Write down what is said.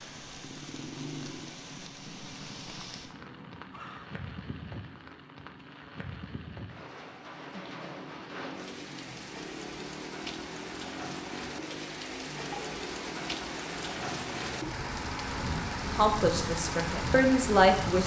Accomplish this for him. For his life was